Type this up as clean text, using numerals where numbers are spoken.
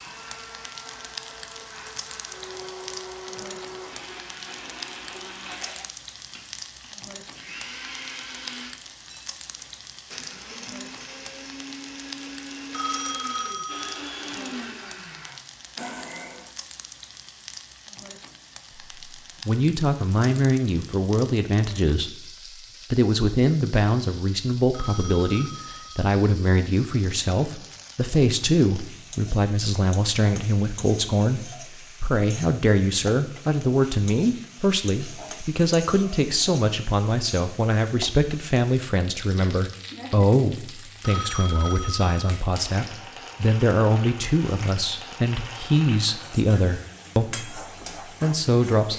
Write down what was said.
Mhm. Mhm. Mhm. Mhm. Mhm. When you talk of my marrying you for worldly advantages, that it was within the bounds of reasonable probability that I would have married you for yourself? The face, too, replied Mrs. Lamb, staring at him with cold scorn. Pray, how dare you, sir, utter the word to me? Firstly, because I couldn't take so much upon myself when I have respected family friends to remember. Oh, thinks Twemlow, with his eyes on Potsnap. Then there are only two of us, and he's the other. And so drops